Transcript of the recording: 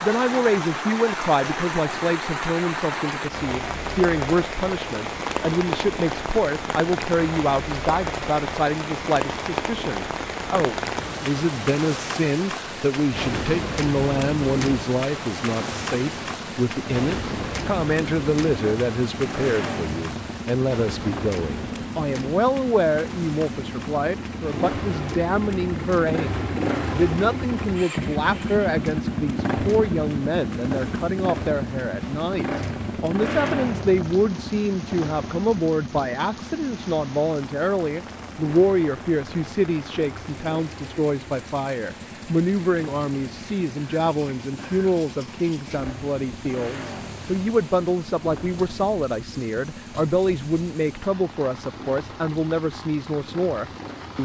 Then I will raise a hue and cry because my slaves have thrown themselves into the sea, fearing worse punishment, and when the ship makes port, I will carry you out as guidance without exciting the slightest suspicion." "Oh, is it then a sin that we should take from the lamb one whose life is not safe within it? Come, enter the litter that is prepared for you, and let us be going." "I am well aware," Eumolpus replied, "for but this damning harangue did nothing convert laughter against these poor young men than their cutting off their hair at night. On this evidence they would seem to have come aboard by accident, not voluntarily. The warrior fears whose cities shakes and towns destroys by fire, maneuvering armies, seas and javelins, and funerals of kings on bloody fields. So you would bundle us up like we were solid," I sneered. "Our bellies wouldn't make trouble for us, of course, and we'll never sneeze nor snore."